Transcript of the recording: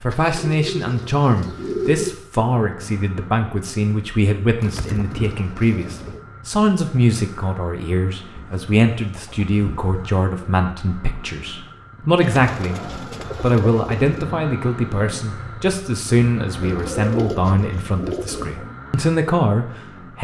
For fascination and charm, this far exceeded the banquet scene which we had witnessed in the taking previously. Sounds of music caught our ears as we entered the studio courtyard of Manton Pictures. Not exactly, but I will identify the guilty person just as soon as we were assembled down in front of the screen. And in the car,